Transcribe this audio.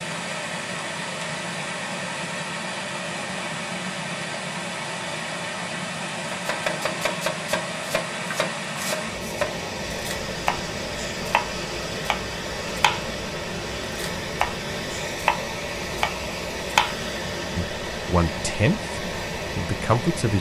1/10 of the comforts of his